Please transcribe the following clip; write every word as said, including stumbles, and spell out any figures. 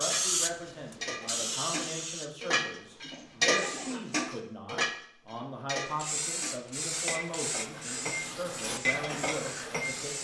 expressly represented by the combination of circles, their speeds could not, on the hypothesis of uniform motion in each circle, guarantee at the